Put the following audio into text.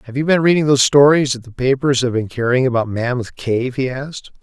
"Have you been reading those stories that the papers have been carrying about Mammoth Cave?" he asked.